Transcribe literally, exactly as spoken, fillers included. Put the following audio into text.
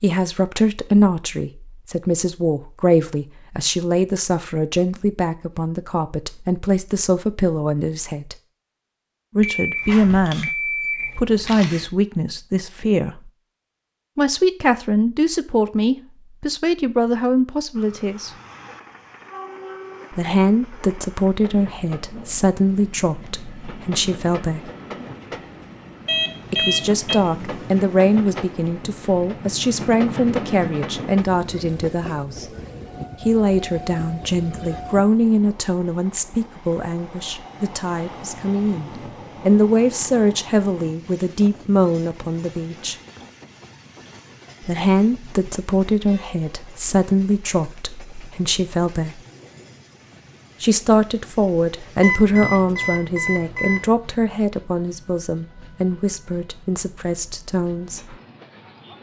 "He has ruptured an artery," said Missus Waugh gravely, as she laid the sufferer gently back upon the carpet and placed the sofa pillow under his head. "Richard, be a man. Put aside this weakness, this fear." "My sweet Catherine, do support me. Persuade your brother how impossible it is." The hand that supported her head suddenly dropped, and she fell back. It was just dark, and the rain was beginning to fall as she sprang from the carriage and darted into the house. He laid her down gently, groaning in a tone of unspeakable anguish. The tide was coming in, and the waves surged heavily with a deep moan upon the beach. The hand that supported her head suddenly dropped, and she fell back. She started forward and put her arms round his neck and dropped her head upon his bosom and whispered in suppressed tones,